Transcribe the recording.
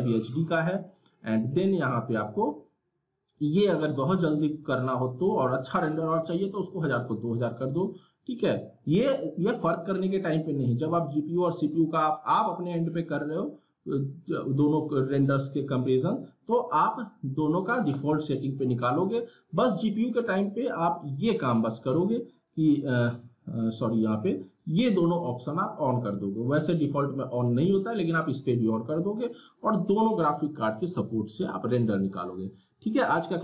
PhD का है। And then यहाँ पे आपको ये अगर बहुत जल्दी करना हो तो और अच्छा रेंडर और चाहिए तो उसको 1000 को 2000 कर दो, ठीक है। ये फर्क करने के टाइम पे नहीं, जब आप GPU और CPU का आप अपने एंड पे कर रहे हो दोनों रेंडर्स के कंपैरिजन, तो आप दोनों का डिफॉल्ट सेटिंग पे निकालोगे। बस GPU के टाइम पे आप ये काम बस करोगे कि यहाँ पे ये दोनों ऑप्शन आप ऑन कर दोगे। वैसे डिफॉल्ट में ऑन नहीं होता है, लेकिन आप इस पे भी ऑन कर दोगे और दोनों ग्राफिक कार्ड के सपोर्ट से आप रेंडर निकालोगे, ठीक है। आज का